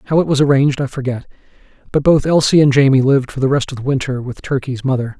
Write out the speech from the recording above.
How it was arranged, I forget, but both Elsie and Jamie lived for the rest of the winter with Turkey's mother.